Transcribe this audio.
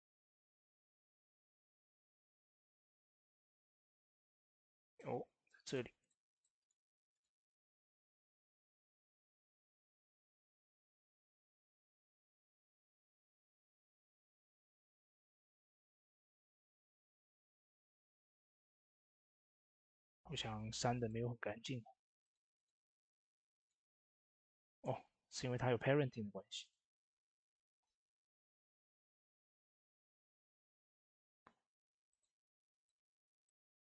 哦，在这里。我想删的没有很干净。哦，是因为它有 parenting 的关系。